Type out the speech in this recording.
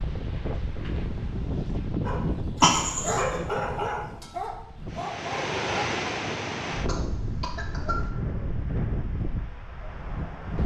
(no speech)